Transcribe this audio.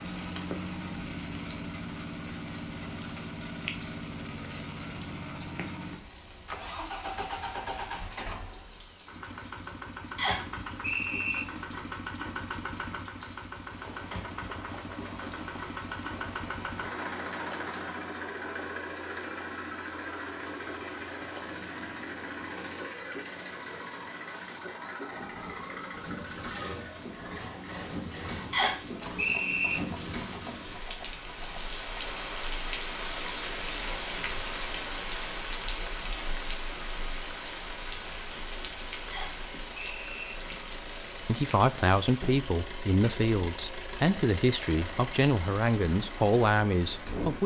25,000 people in the fields enter the history of General Harangun's whole armies, of